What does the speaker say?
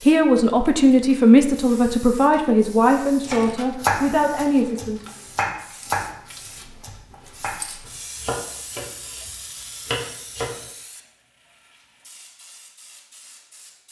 Here was an opportunity for Mr. Tulliver to provide for his wife and daughter without any assistance.